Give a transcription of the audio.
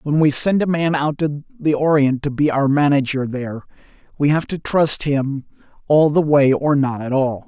When we send a man out to the Orient to be our manager there, we have to trust him all the way or not at all.